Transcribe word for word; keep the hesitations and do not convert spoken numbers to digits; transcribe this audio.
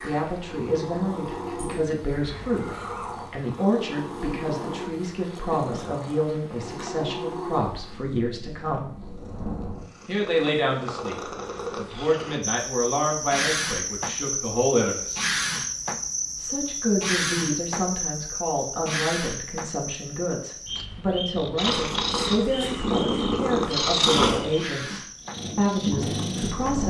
The apple tree is valued because it bears fruit, and the orchard because the trees give promise of yielding a succession of crops for years to come. Here they lay down to sleep, but towards midnight were alarmed by an earthquake which shook the whole edifice. Such goods as these are sometimes called unripened consumption goods, but until ripened, they bear the character of living agents. Savages who process